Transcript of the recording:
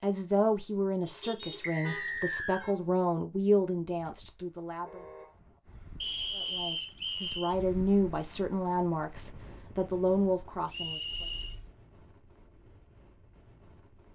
As though he were in a circus ring, the speckled roan wheeled and danced through the labyrinth. At length, his rider knew by certain landmarks that the Lone Wolf Crossing was close.